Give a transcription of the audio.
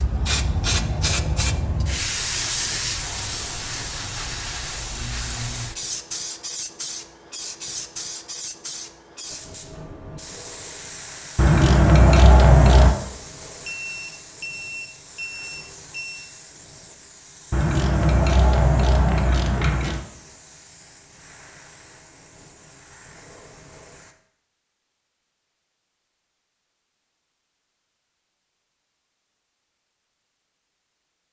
(no speech)